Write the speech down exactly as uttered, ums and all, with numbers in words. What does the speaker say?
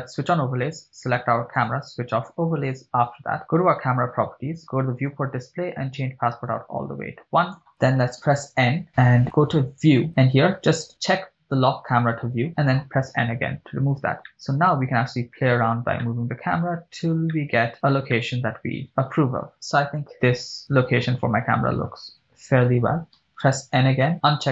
switch on overlays, select our camera, switch off overlays. After that, go to our camera properties, go to the viewport display and change passport out all the way to one. Then let's press N and go to view, and here just check the lock camera to view and then press N again to remove that. So now we can actually play around by moving the camera till we get a location that we approve of. So I think this location for my camera looks fairly well. Press N again, uncheck